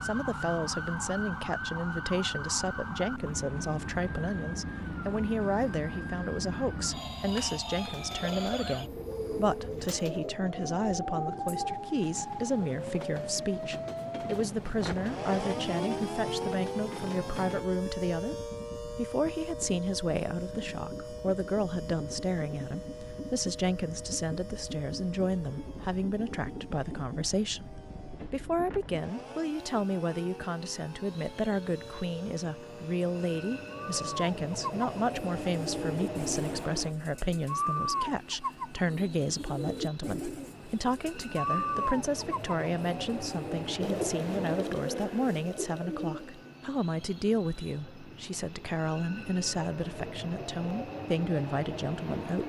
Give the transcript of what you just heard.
Some of the fellows have been sending Ketch an invitation to sup at Jenkinson's off Tripe and Onions, and when he arrived there he found it was a hoax, and Mrs. Jenkins turned him out again. But to say he turned his eyes upon the cloister keys is a mere figure of speech. It was the prisoner, Arthur Channing, who fetched the banknote from your private room to the other. Before he had seen his way out of the shock, or the girl had done staring at him, Mrs. Jenkins descended the stairs and joined them, having been attracted by the conversation. Before I begin, will you tell me whether you condescend to admit that our good Queen is a real lady? Mrs. Jenkins, not much more famous for meekness in expressing her opinions than was Ketch, turned her gaze upon that gentleman. In talking together, the Princess Victoria mentioned something she had seen when out of doors that morning at 7 o'clock. "How am I to deal with you?" she said to Caroline in a sad but affectionate tone. "Thing to invite a gentleman out